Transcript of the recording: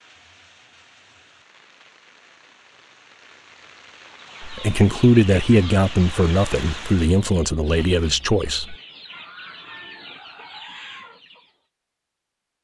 and concluded that he had got them for nothing through the influence of the lady of his choice.